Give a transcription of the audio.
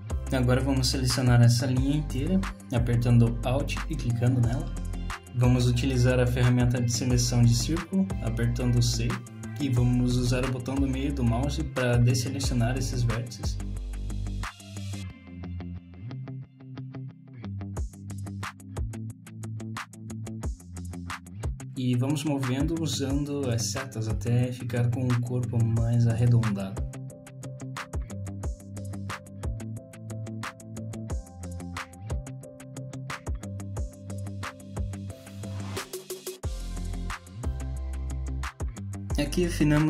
Agora vamos selecionar essa linha inteira, apertando Alt e clicando nela. Vamos utilizar a ferramenta de seleção de círculo, apertando C, e vamos usar o botão do meio do mouse para desselecionar esses vértices. E vamos movendo usando as setas até ficar com um corpo mais arredondado. Aqui afinamos